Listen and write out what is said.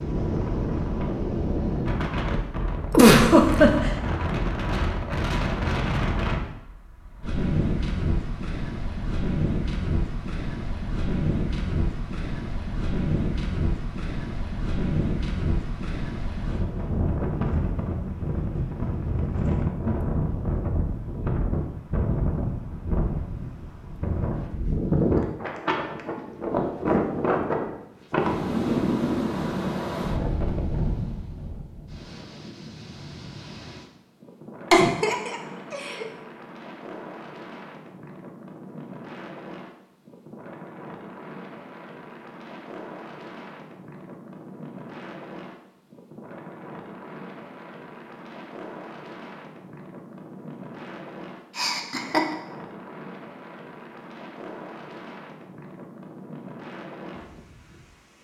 (no speech)